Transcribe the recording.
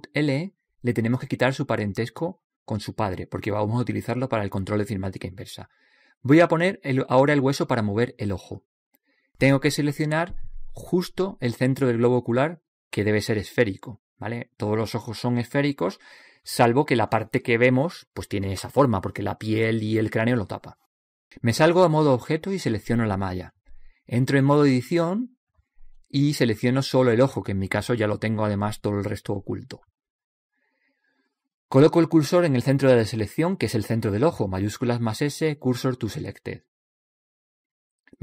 L le tenemos que quitar su parentesco con su padre, porque vamos a utilizarlo para el control de cinemática inversa. Voy a poner ahora el hueso para mover el ojo. Tengo que seleccionar justo el centro del globo ocular, que debe ser esférico, ¿vale? Todos los ojos son esféricos, salvo que la parte que vemos pues tiene esa forma, porque la piel y el cráneo lo tapa. Me salgo a modo objeto y selecciono la malla. Entro en modo edición y selecciono solo el ojo, que en mi caso ya lo tengo además todo el resto oculto. Coloco el cursor en el centro de la selección, que es el centro del ojo, mayúsculas más S, cursor to selected.